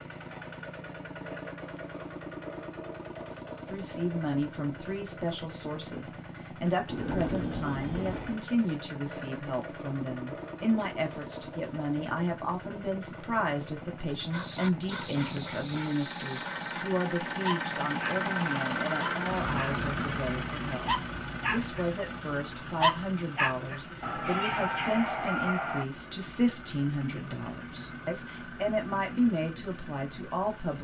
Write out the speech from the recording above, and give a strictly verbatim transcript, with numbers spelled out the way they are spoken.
Receive money from three special sources, and up to the present time we have continued to receive help from them. In my efforts to get money, I have often been surprised at the patience and deep interest of the ministers, who are besieged on every hand and at all hours of the day for help. This was at first five hundred dollars, but it has since been increased to fifteen hundred dollars, and it might be made to apply to all public